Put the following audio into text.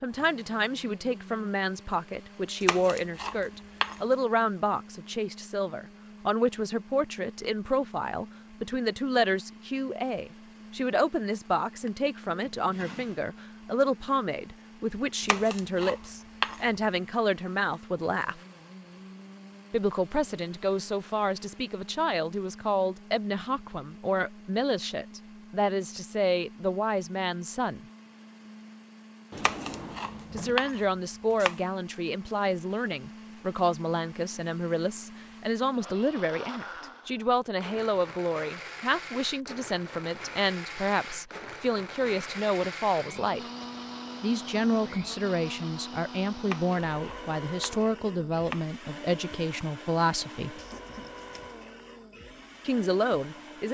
From time to time she would take from a man's pocket, which she wore in her skirt, a little round box of chased silver, on which was her portrait in profile, between the two letters Q.A. She would open this box and take from it, on her finger, a little pomade, with which she reddened her lips, and having coloured her mouth, would laugh. Biblical precedent goes so far as to speak of a child who was called Ebne Hakwam, or Melishet, that is to say, the wise man's son. To surrender on the score of gallantry implies learning, recalls Menalcas and Amaryllis, and is almost a literary act. She dwelt in a halo of glory, half wishing to descend from it, and, perhaps, feeling curious to know what a fall was like. These general considerations are amply borne out by the historical development of educational philosophy. Kings alone